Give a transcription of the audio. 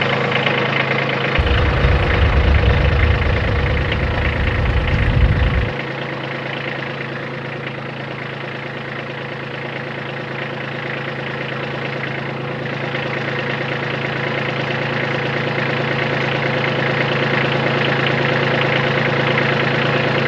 (no speech)